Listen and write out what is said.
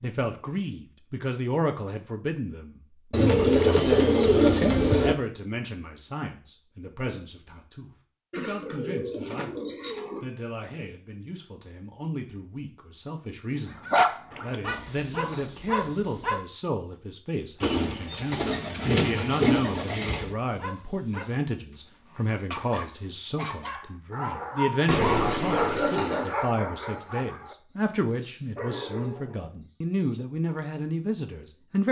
They felt grieved because the oracle had forbidden them ever to mention my science in the presence of Tartuffe. He felt convinced, as I was, that De la Haye had been useful to him only through weak or selfish reasoning. That is, that he would have cared little for his soul if his face had not been handsome, if he had not known that he would derive important advantages from having caused his so-called conversion. The adventure was the talk of the city for 5 or 6 days, after which it was soon forgotten. He knew that we never had any visitors, and